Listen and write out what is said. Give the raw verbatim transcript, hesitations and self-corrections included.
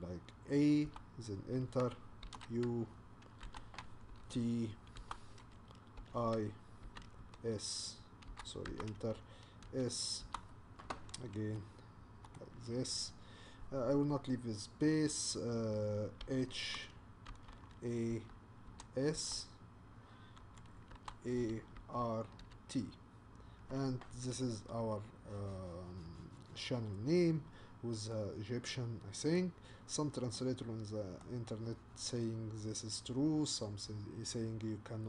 like A, then enter U T I S, sorry, enter S again like this. uh, I will not leave a space. uh, H A S A R T, and this is our um, channel name with uh, Egyptian, I think. Some translator on the internet saying this is true, some say, saying you cannot